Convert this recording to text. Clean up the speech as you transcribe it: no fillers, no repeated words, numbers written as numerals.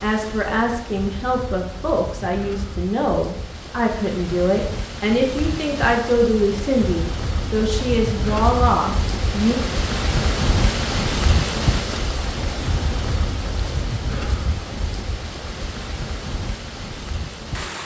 As for asking help of folks I used to know, I couldn't do it, and if you think I'd go to Lucindy, though she is wrong off, you